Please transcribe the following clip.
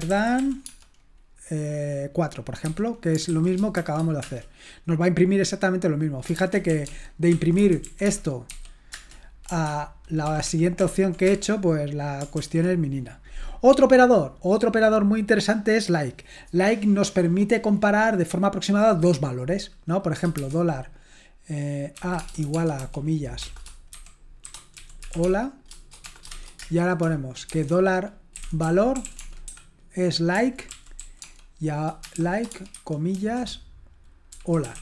dan 4, por ejemplo, que es lo mismo que acabamos de hacer. Nos va a imprimir exactamente lo mismo. Fíjate que de imprimir esto a la siguiente opción que he hecho, pues la cuestión es mínima. Otro operador muy interesante es like. Like nos permite comparar de forma aproximada dos valores, ¿no? Por ejemplo, $a igual a comillas hola, y ahora ponemos que $valor es like, y a like comillas hola,